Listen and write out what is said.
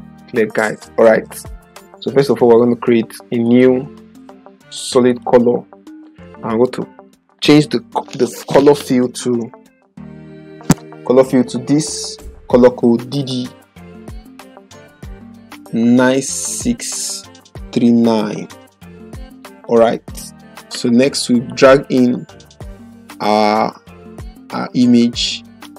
clear, guys. Alright, so first of all, we're going to create a new solid color. I'm going to change the color field to this color code DD9639. Alright, so next we drag in our image